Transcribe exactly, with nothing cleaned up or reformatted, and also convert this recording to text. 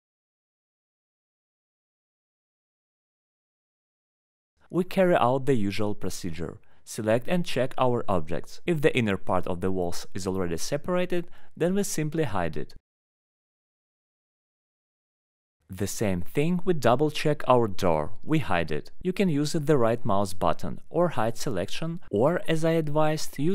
We carry out the usual procedure. Select and check our objects. If the inner part of the walls is already separated, then we simply hide it. The same thing, we double check our door, we hide it. You can use the right mouse button or hide selection, or as I advised, use